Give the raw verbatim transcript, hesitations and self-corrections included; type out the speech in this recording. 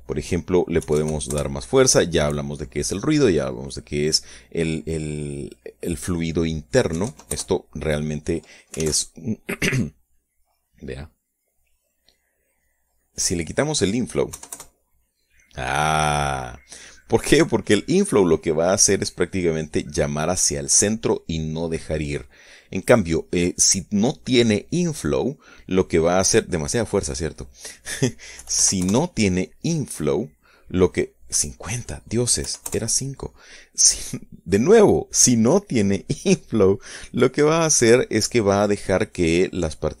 Por ejemplo, le podemos dar más fuerza. Ya hablamos de qué es el ruido, ya hablamos de qué es el, el, el fluido interno. Esto realmente es... Vea. Si le quitamos el inflow... Ah... ¿Por qué? Porque el inflow lo que va a hacer es prácticamente llamar hacia el centro y no dejar ir. En cambio, eh, si no tiene inflow, lo que va a hacer... Demasiada fuerza, ¿cierto? Si no tiene inflow, lo que... cincuenta, dioses, era cinco. Si, de nuevo, si no tiene inflow, lo que va a hacer es que va a dejar que las partículas